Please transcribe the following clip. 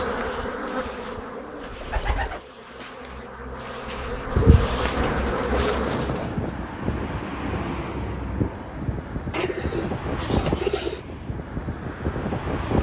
(no speech)